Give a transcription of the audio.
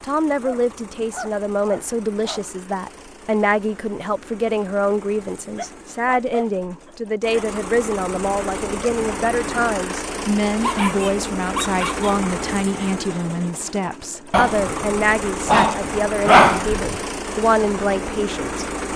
Tom never lived to taste another moment so delicious as that, and Maggie couldn't help forgetting her own grievances. Sad ending to the day that had risen on them all like a beginning of better times. Men and boys from outside thronged the tiny anteroom and the steps. Mother and Maggie sat at the other end of the table, the one in blank patience,